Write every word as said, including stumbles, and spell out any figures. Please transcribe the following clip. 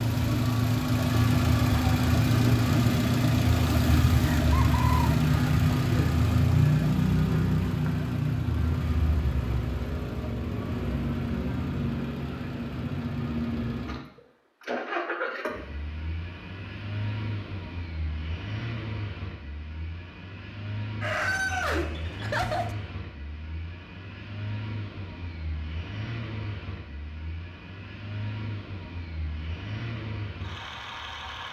(no speech)